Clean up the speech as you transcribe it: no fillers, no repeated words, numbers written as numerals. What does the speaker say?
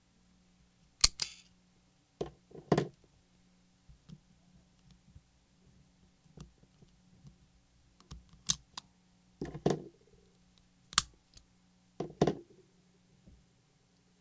(no speech)